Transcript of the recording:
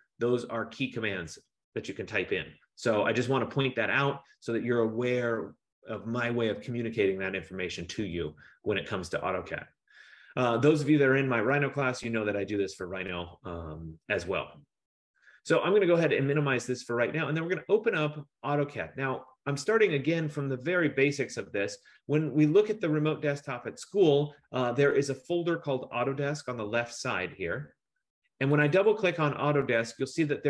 those are key commands that you can type in. So I just want to point that out so that you're aware of my way of communicating that information to you when it comes to AutoCAD. Those of you that are in my Rhino class, you know that I do this for Rhino as well. So I'm going to go ahead and minimize this for right now, and then we're going to open up AutoCAD. Now, I'm starting again from the very basics of this. When we look at the remote desktop at school, there is a folder called Autodesk on the left side here. And when I double click on Autodesk, you'll see that